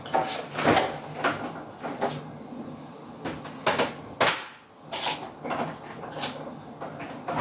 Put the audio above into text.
(no speech)